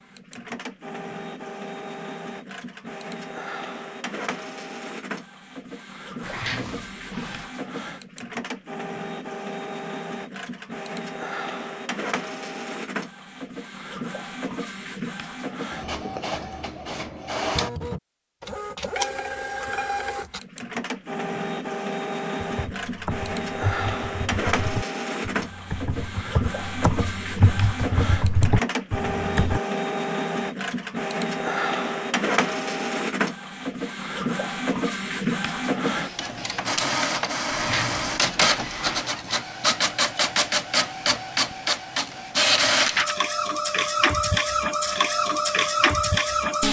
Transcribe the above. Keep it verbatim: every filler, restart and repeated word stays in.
(no speech)